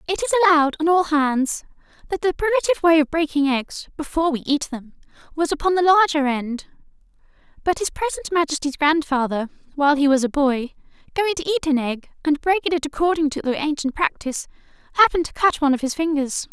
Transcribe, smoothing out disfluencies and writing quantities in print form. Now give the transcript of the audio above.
It is allowed on all hands that the primitive way of breaking eggs before we eat them was upon the larger end. But His present Majesty's grandfather, while he was a boy, going to eat an egg and break it according to the ancient practice, happened to cut one of his fingers.